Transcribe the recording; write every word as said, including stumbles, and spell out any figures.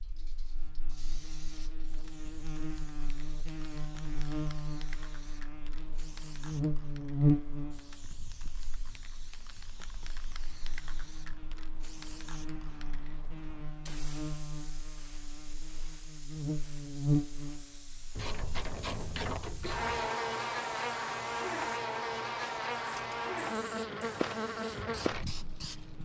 (no speech)